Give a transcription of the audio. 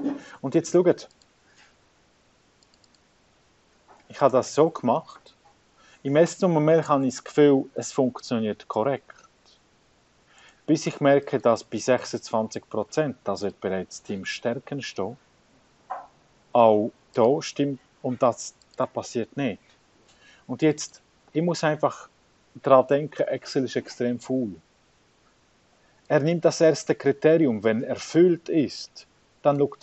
Und jetzt schaut, ich habe das so gemacht. Im Essensummermelk habe ich das Gefühl, es funktioniert korrekt. Bis ich merke, dass bei 26%, das wird bereits Team Stärken stehen, auch da stimmt, und das passiert nicht. Und jetzt, ich muss einfach daran denken, Excel ist extrem faul. Er nimmt das erste Kriterium, wenn erfüllt ist, dann schaut